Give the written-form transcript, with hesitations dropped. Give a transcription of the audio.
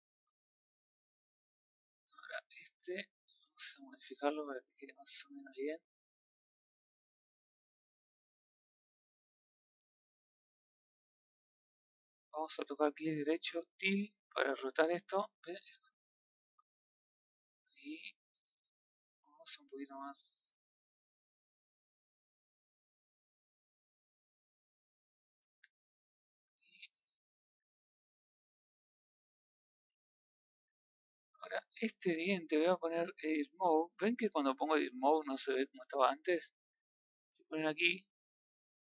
Ahora vamos a modificarlo para que quede más o menos bien. Vamos a tocar clic derecho, til, para rotar esto. Y vamos un poquito más. Ahora, este diente voy a poner Edit Mode. ¿Ven que cuando pongo Edit Mode no se ve como estaba antes? Si ponen aquí,